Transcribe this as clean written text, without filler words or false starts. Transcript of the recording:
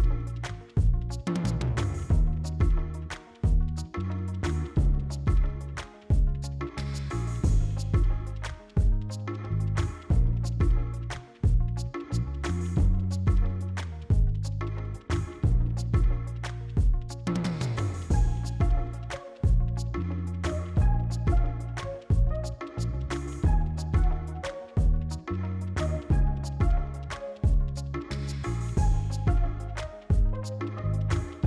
(no speech)